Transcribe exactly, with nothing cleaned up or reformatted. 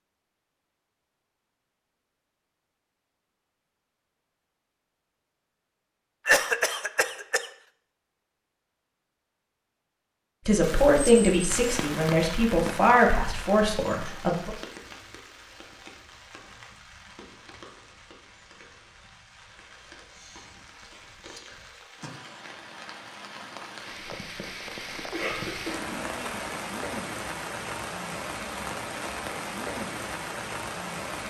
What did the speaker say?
'Tis a poor thing to be sixty when there's people far past fourscore. A